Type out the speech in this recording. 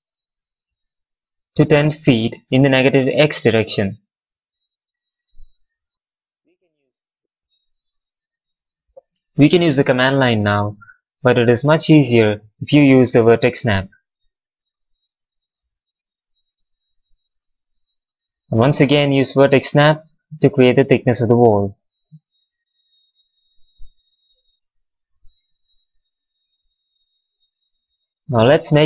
to 10 feet in the negative x direction. We can use the command line now, but it is much easier if you use the vertex snap. And once again use vertex snap to create the thickness of the wall. Now let's make